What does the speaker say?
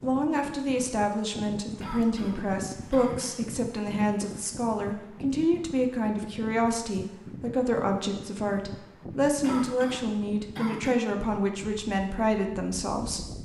Long after the establishment of the printing press, books, except in the hands of the scholar, continued to be a kind of curiosity, like other objects of art, less an intellectual need than a treasure upon which rich men prided themselves.